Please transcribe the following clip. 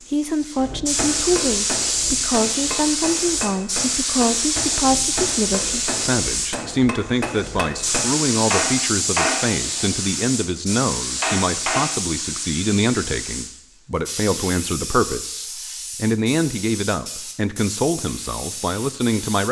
He's unfortunately too weak, because he's done something wrong, and because he's deprived of his liberty. Savage seemed to think that by screwing all the features of his face into the end of his nose, he might possibly succeed in the undertaking, but it failed to answer the purpose. And in the end he gave it up, and consoled himself by listening to my